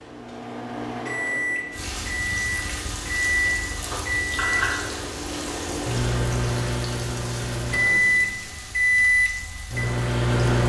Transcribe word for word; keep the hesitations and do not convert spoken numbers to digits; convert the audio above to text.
(no speech)